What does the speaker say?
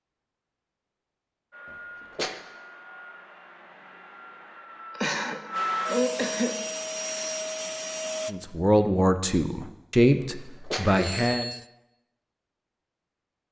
It's World War II, shaped by head.